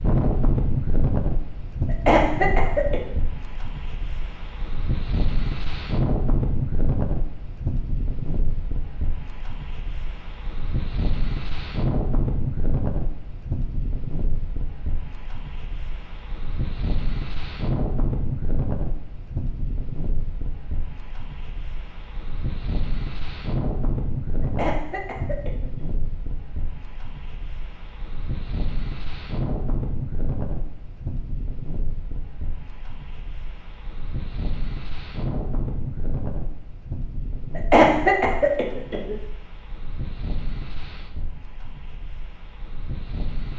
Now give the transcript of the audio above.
(no speech)